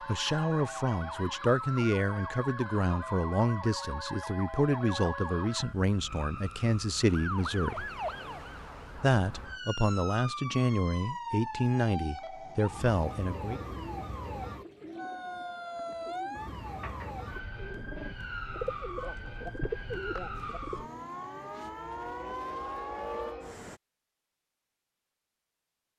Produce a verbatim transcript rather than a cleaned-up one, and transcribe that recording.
A shower of frogs which darkened the air and covered the ground for a long distance is the reported result of a recent rainstorm at Kansas City, Missouri. That, upon the last of January, eighteen ninety, there fell in a great...